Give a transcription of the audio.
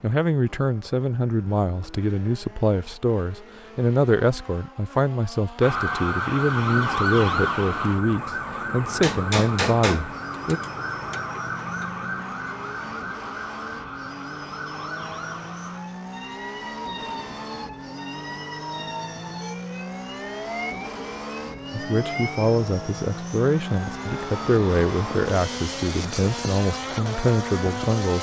Now, having returned 700 miles to get a new supply of stores and another escort, I find myself destitute of even the means to live but for a few weeks, and sick in mind and body. With which he follows up his explorations. They cut their way with their axes through the dense and almost impenetrable jungles